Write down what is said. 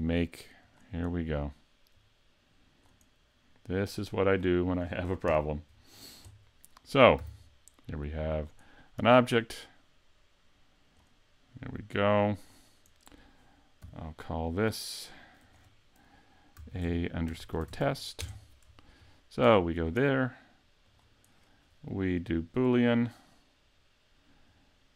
here we go. This is what I do when I have a problem. So here we have an object. There we go. I'll call this a_test. So we go there. We do Boolean.